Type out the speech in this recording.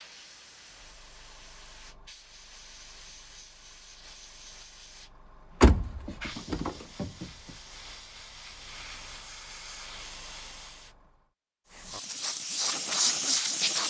(no speech)